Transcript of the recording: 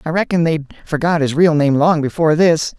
I reckon they'd forgot his real name long before this.